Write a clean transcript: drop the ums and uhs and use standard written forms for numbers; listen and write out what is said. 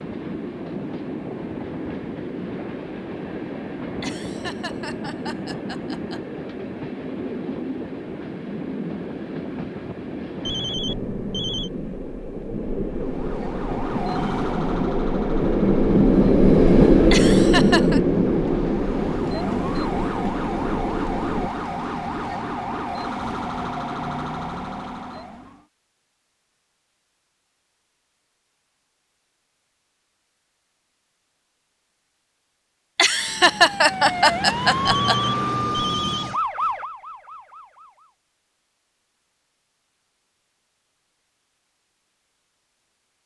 (no speech)